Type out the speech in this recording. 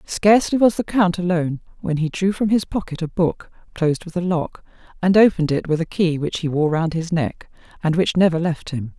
Scarcely was the Count alone when he drew from his pocket a book closed with a lock, and opened it with a key which he wore round his neck, and which never left him.